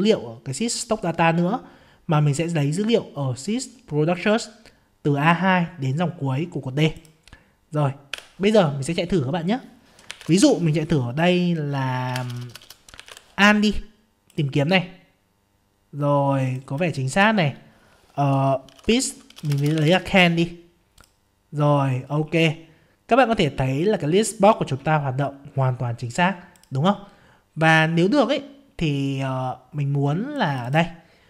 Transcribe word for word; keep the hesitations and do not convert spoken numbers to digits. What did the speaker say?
liệu ở cái sys stock data nữa, mà mình sẽ lấy dữ liệu ở sys productions từ A hai đến dòng cuối của cột D. Rồi, bây giờ mình sẽ chạy thử các bạn nhé. Ví dụ mình chạy thử ở đây là An đi, tìm kiếm này. Rồi, có vẻ chính xác này. Ờ, Peace, mình lấy là Can đi. Rồi, ok. Các bạn có thể thấy là cái list box của chúng ta hoạt động hoàn toàn chính xác, đúng không? Và nếu được ấy, thì uh, mình muốn là ở đây